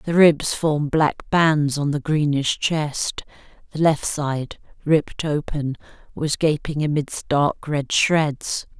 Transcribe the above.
The ribs form black bands on the greenish chest. The left side, ripped open, was gaping amidst dark red shreds.